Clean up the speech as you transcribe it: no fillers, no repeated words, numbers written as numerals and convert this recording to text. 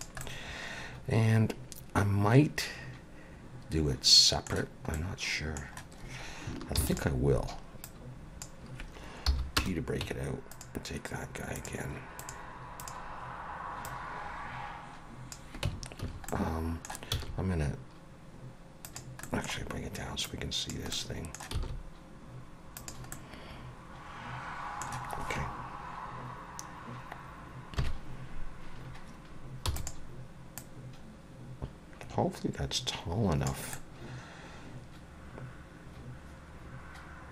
And I might do it separate. I'm not sure. I think I will. Key to break it out. I'll take that guy again. I'm gonna actually bring it down so we can see this thing. Okay. Hopefully that's tall enough.